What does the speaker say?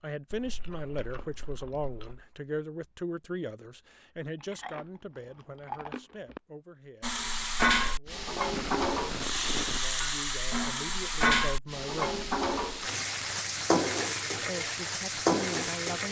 I had finished my letter, which was a long one, together with 2 or 3 others, and had just gotten to bed when I heard a step overhead, and immediately above my room. As she kept singing, my lover